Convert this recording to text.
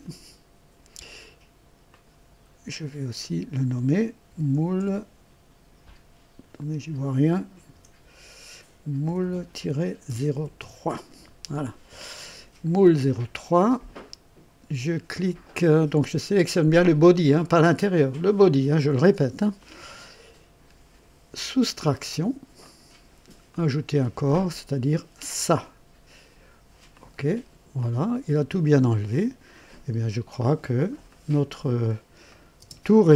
Je vais aussi le nommer moule. Attendez, je ne vois rien. Moule-03. Voilà. Moule 03. Je clique, donc je sélectionne bien le body, hein, pas l'intérieur, le body, hein, je le répète. Hein. Soustraction, ajouter un corps, c'est-à-dire ça. Ok, voilà, il a tout bien enlevé. Eh bien, je crois que notre tour est